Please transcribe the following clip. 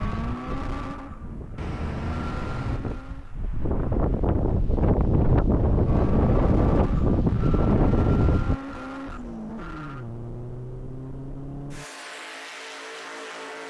(no speech)